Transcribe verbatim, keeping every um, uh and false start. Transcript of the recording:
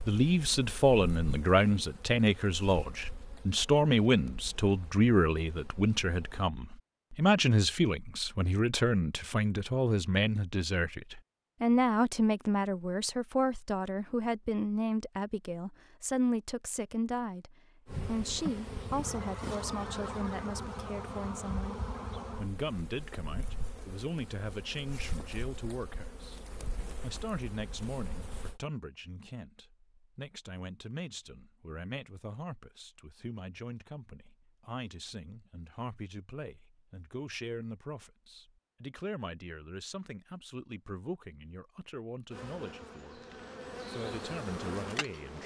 The leaves had fallen in the grounds at Ten Acres Lodge, and stormy winds told drearily that winter had come. Imagine his feelings when he returned to find that all his men had deserted. And now, to make the matter worse, her fourth daughter, who had been named Abigail, suddenly took sick and died. And she also had four small children that must be cared for in some way. When Gunn did come out, it was only to have a change from jail to workhouse. I started next morning for Tunbridge in Kent. Next I went to Maidstone, where I met with a harpist with whom I joined company, I to sing and Harpy to play, and go share in the profits. I declare, my dear, there is something absolutely provoking in your utter want of knowledge of the world. So I determined to run away and